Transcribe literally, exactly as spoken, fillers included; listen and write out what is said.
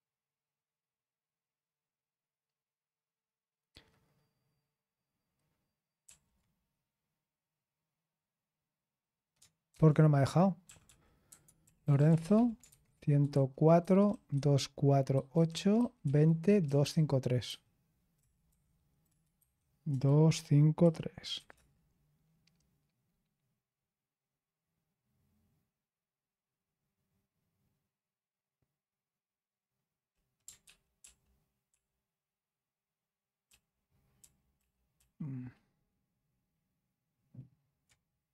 ¿Por qué no me ha dejado? Lorenzo, ciento cuatro, doscientos cuarenta y ocho, veinte, doscientos cincuenta y tres. doscientos cincuenta y tres. Mm.